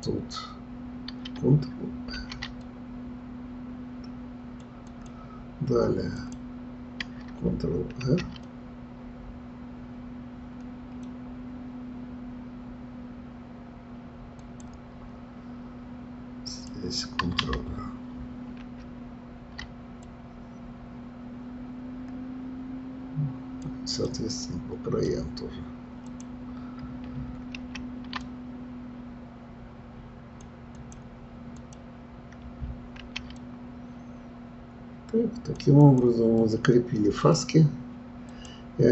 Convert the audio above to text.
Тут. Далее Ctrl-R. Здесь Ctrl-R. Соответственно, по краям тоже. Так, таким образом мы закрепили фаски.